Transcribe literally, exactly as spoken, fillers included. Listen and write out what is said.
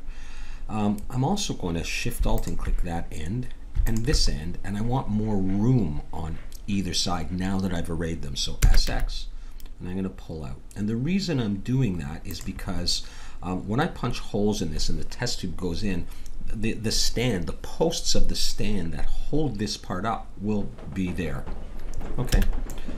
Um, I'm also going to Shift-Alt and click that end and this end, and I want more room on either side now that I've arrayed them. So S X, and I'm going to pull out. And the reason I'm doing that is because um, when I punch holes in this and the test tube goes in, the, the stand, the posts of the stand that hold this part up will be there. Okay,